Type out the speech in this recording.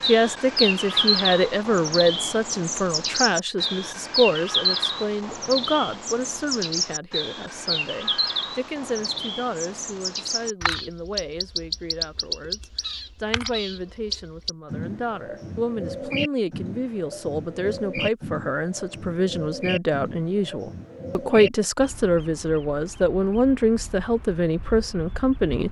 He asked Dickens if he had ever read such infernal trash as Mrs. Gore's, and exclaimed, "Oh God, what a sermon we had here last Sunday." Dickens and his 2 daughters, who were decidedly in the way, as we agreed afterwards, dined by invitation with the mother and daughter. The woman is plainly a convivial soul, but there is no pipe for her, and such provision was no doubt unusual. What quite disgusted our visitor was, that when one drinks the health of any person in company,